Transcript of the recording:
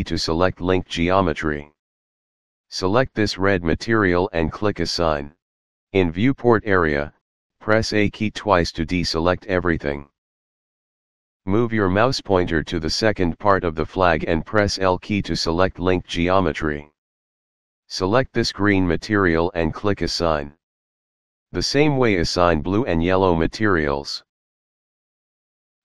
to select link geometry. Select this red material and click Assign. In viewport area, press A key twice to deselect everything. Move your mouse pointer to the second part of the flag and press L key to select link geometry. Select this green material and click Assign. The same way assign blue and yellow materials.